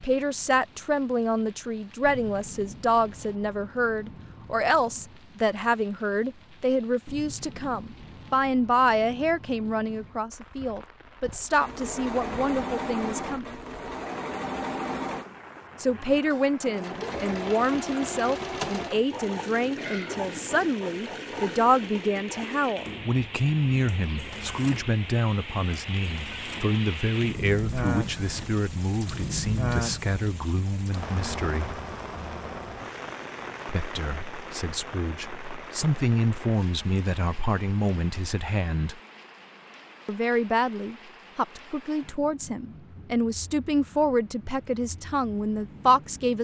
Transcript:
Peter sat trembling on the tree, dreading lest his dogs had never heard, or else that, having heard, they had refused to come. By and by, a hare came running across a field, but stopped to see what wonderful thing was coming. So Peter went in and warmed himself and ate and drank until suddenly the dog began to howl. When it came near him, Scrooge bent down upon his knee, for in the very air through which the spirit moved it seemed to scatter gloom and mystery. "Hector," said Scrooge, "something informs me that our parting moment is at hand." Very badly, hopped quickly towards him, and was stooping forward to peck at his tongue when the fox gave a